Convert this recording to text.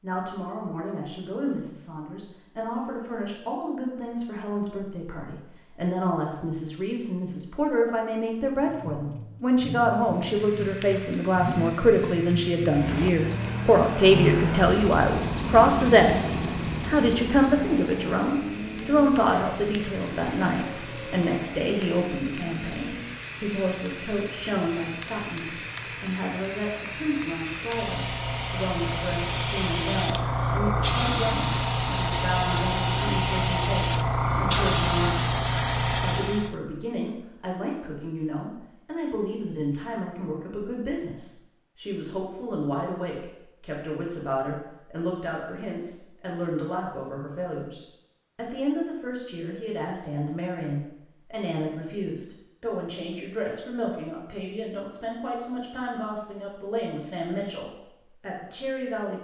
Now tomorrow morning I shall go to Mrs. Saunders and offer to furnish all the good things for Helen's birthday party, and then I'll ask Mrs. Reeves and Mrs. Porter if I may make their bread for them." When she got home, she looked at her face in the glass more critically than she had done for years. "Poor Octavia could tell you I was as cross as X." "How did you come to think of it, Jerome?" Jerome thought out the details that night, and next day he opened the campaign. His horse's coat shone like satin and had rosettes of crimson on the saddle. Jerome's breast seemed well, and with the sun down, and bound against the face, and at least for a beginning, I like cooking, you know, and I believe that in time I can work up a good business. She was hopeful and wide awake, kept her wits about her, and looked out for hints, and learned to laugh over her failures. At the end of the first year he had asked Anne to marry him, and Anne had refused. "Go and change your dress for milking, Octavia, and don't spend quite so much time gossiping up the lane with Sam Mitchell." At the Cherry Valley